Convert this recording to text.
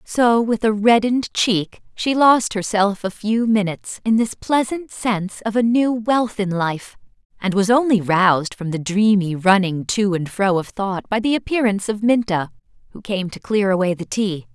So, with a reddened cheek, she lost herself a few minutes in this pleasant sense of a new wealth in life, and was only roused from the dreamy running to and fro of thought by the appearance of Minta, who came to clear away the tea.